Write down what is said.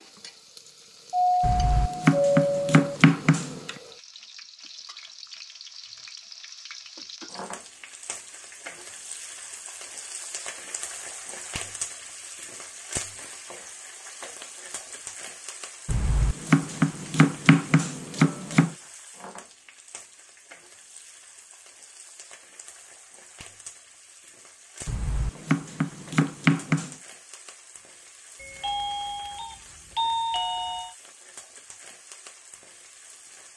(no speech)